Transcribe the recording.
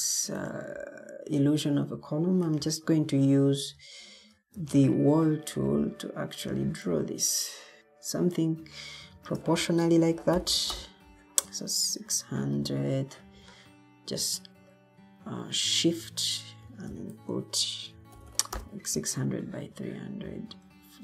illusion of a column, I'm just going to use the wall tool to actually draw this. Something proportionally like that. So 600, just shift and put like 600 by 300.